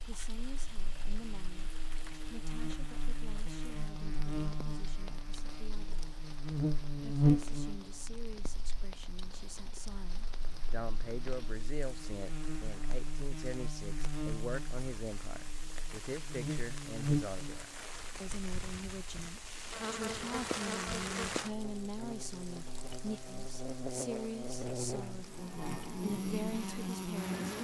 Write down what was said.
His son was held in the manner. Natasha got the glass she held into the right position opposite the other. Her face assumed a serious expression and she sat silent. Dom Pedro Brazil sent, in 1876, a work on his empire, with his picture and his autograph. There's an order in the regiment to retire from the army and return and marry Sonia, Nicholas, serious, sorrowful, in at variance with his parents.